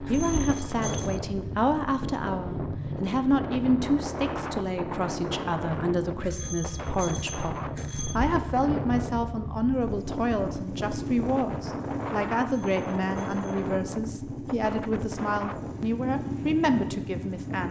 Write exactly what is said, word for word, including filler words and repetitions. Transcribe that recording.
Here I have sat waiting hour after hour, and have not even two sticks to lay across each other under the Christmas porridge pot. I have valued myself on honourable toils and just rewards, like other great men under reverses," he added with a smile. "You will remember to give Miss Anne